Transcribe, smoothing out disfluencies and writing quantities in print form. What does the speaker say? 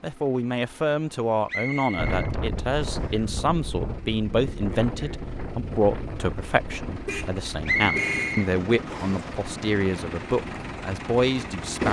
Therefore we may affirm to our own honour that it has in some sort been both invented and brought to perfection by the same hand. Their whip on the posteriors of a book, as boys do sparrows.